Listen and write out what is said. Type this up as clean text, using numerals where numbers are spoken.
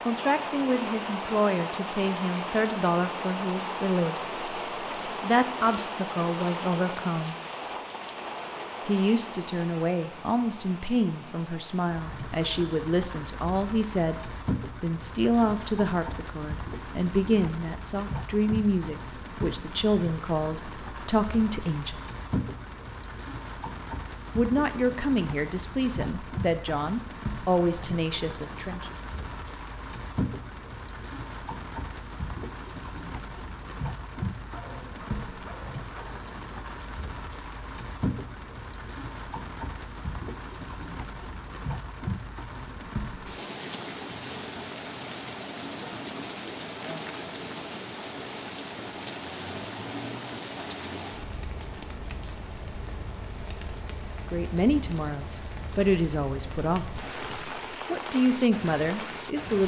contracting with his employer to pay him $30 for his release. That obstacle was overcome. He used to turn away, almost in pain, from her smile, as she would listen to all he said, then steal off to the harpsichord and begin that soft, dreamy music which the children called talking to angels. "Would not your coming here displease him?" said John, always tenacious of trenching. Great many tomorrows, but it is always put off. What do you think, Mother? Is the little